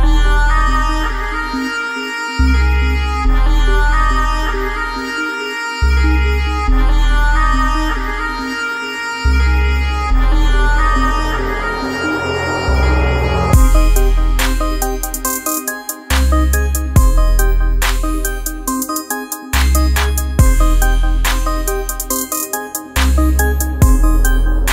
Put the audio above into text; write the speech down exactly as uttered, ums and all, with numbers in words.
(no speech)